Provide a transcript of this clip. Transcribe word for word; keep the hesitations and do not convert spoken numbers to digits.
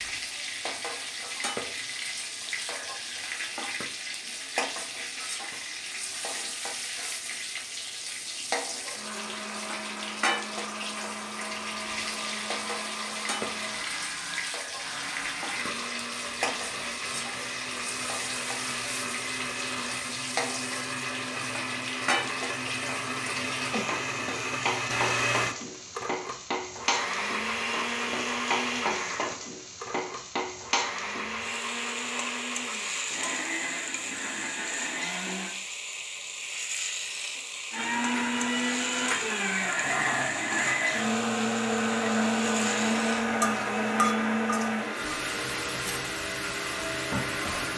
(no speech)